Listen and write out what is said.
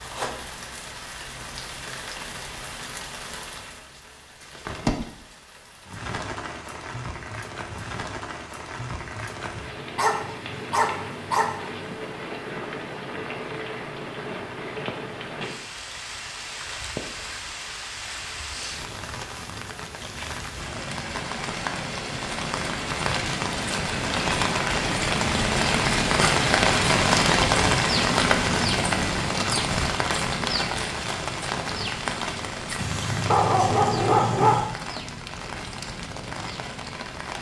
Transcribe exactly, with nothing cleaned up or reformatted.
(no speech)